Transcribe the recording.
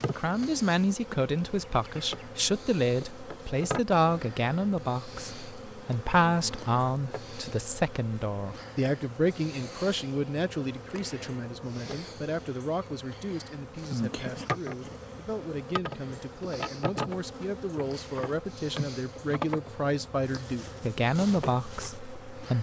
crammed as many as he could into his pocket, shut the lid, placed the dog again on the box, and passed on to the second door. The act of breaking and crushing would naturally decrease the tremendous momentum, but after the rock was reduced and the pieces had passed through, the belt would again come into play, and once more speed up the rolls for a repetition of their regular prize-fighter duty. Again on the box, and